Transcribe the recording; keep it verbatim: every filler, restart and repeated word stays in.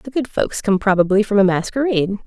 The good folks come probably from a masquerade.